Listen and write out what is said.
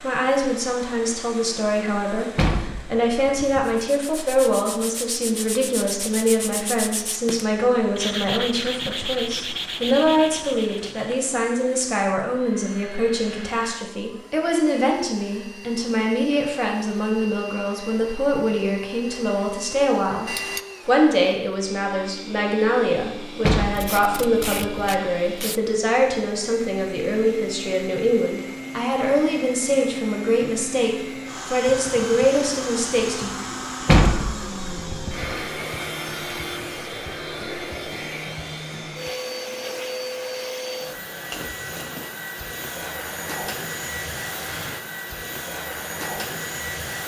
My eyes would sometimes tell the story, however, and I fancy that my tearful farewells must have seemed ridiculous to many of my friends, since my going was of my own cheerful choice. The Millerites believed that these signs in the sky were omens of the approaching catastrophe. It was an event to me, and to my immediate friends among the mill girls, when the poet Whittier came to Lowell to stay a while. One day it was Mather's Magnalia, which I had brought from the public library, with a desire to know something of the early history of New England. I had early been saved from a great mistake, for it is the greatest of mistakes to